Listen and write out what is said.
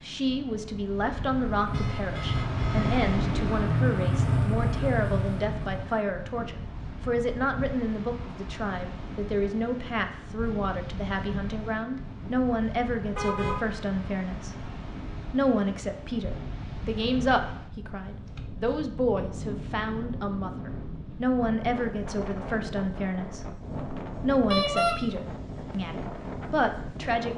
She was to be left on the rock to perish, an end to one of her race more terrible than death by fire or torture. For is it not written in the book of the tribe that there is no path through water to the happy hunting ground? No one ever gets over the first unfairness. No one except Peter. "The game's up," he cried. "Those boys have found a mother." No one ever gets over the first unfairness. No one except Peter. But tragic